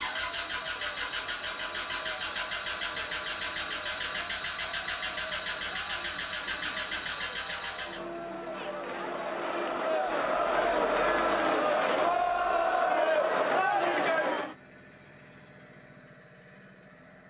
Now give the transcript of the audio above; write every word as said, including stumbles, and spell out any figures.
(no speech)